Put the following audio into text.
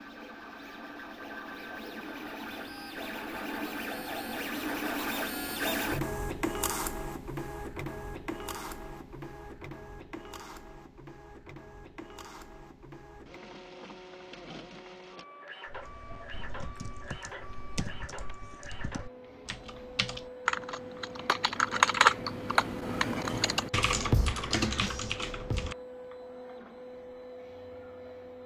(no speech)